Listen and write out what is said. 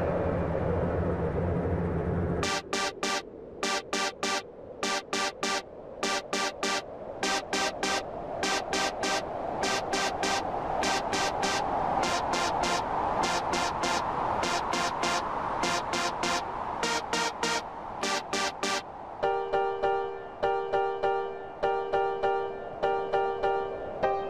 (no speech)